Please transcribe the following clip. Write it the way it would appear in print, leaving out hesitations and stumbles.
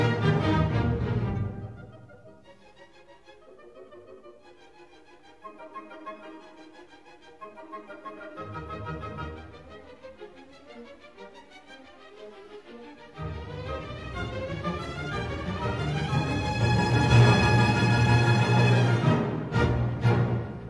(no speech)